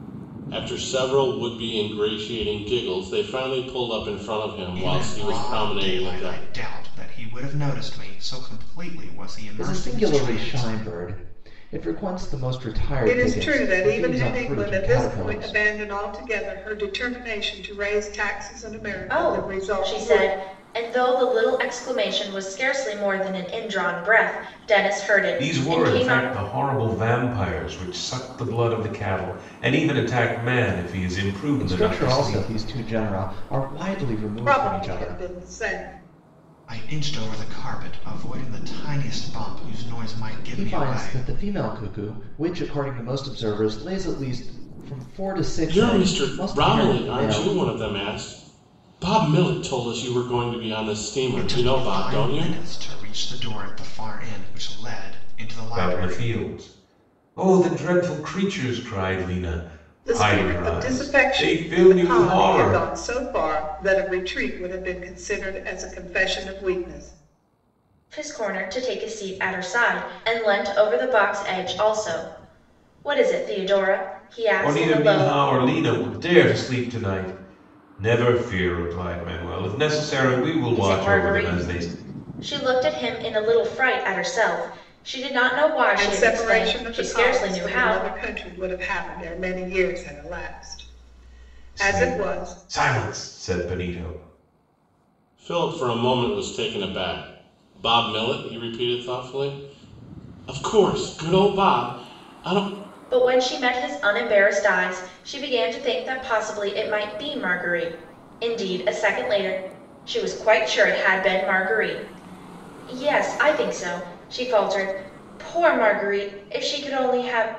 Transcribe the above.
After several would-be ingratiating giggles, they finally pulled up in front of him whilst he was promenading the deck. I doubt that he would have noticed me, so completely was he immersed in his dreams. It's a singularly shy bird. It frequents the most retired thickets. It is true that even had England at this point abandoned altogether her determination to raise taxes in America, the result, she said, and though the little exclamation was scarcely more than an indrawn breath, Dennis heard it. These were, in fact, the horrible vampires which suck the blood of the cattle, and even attack man if he is imprudent enough to also, these two genera are widely removed from each other. Been the same. I inched over the carpet, avoiding the tiniest bump whose noise might give me away. He finds that the female cuckoo, which, according to most observers, lays at least from 4 to 6 eggs. You're Mr. Romilly, aren't you? One of them asked. Bob Millett told us you were going to be on this steamer. You know Bob, don't you? It took 5 minutes to reach the door at the far end, which led into the library. Out in the fields. Oh, the dreadful creatures, cried Lena. The spirit of disaffection in the colony had gone so far that a retreat would have been considered as a confession of weakness. His corner to take a seat at her side, and leant over the box edge also. What is it, Theodora? He asked in a low... Neither Lena or Lena will dare to sleep tonight. Never fear, replied Manuel. If necessary, we will watch over them as they... She looked at him in a little fright at herself. She did not know why she had explained. She scarcely knew how. Another country would have happened ere many years had elapsed. As it was... Silence, said Benito. Philip for a moment was taken aback. Bob Millett, he repeated thoughtfully. Of course, good old Bob. I don't... But when she met his unembarrassed eyes, she began to think that possibly it might be Marguerite. Indeed, a second later, she was quite sure it had been Marguerite. Yes, I think so, she faltered. Poor Marguerite, if she could only have...